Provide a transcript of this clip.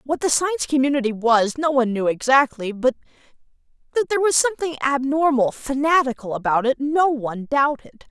What the science community was, no one knew exactly, but that there was something abnormal, fanatical about it, no one doubted.